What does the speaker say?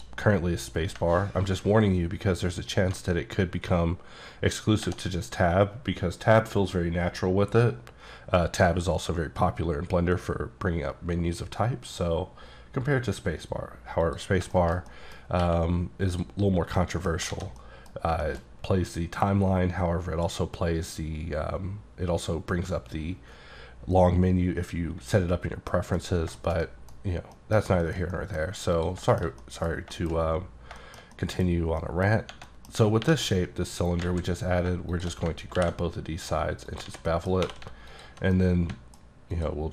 currently a space bar. I'm just warning you because there's a chance that it could become exclusive to just Tab, because Tab feels very natural with it. Tab is also very popular in Blender for bringing up menus of types, so compared to spacebar. However, spacebar is a little more controversial. It plays the timeline, however, it also plays the it also brings up the long menu if you set it up in your preferences, but you know, that's neither here nor there. So sorry to continue on a rant. So with this shape, this cylinder we just added, we're just going to grab both of these sides and just bevel it, and then, you know, we'll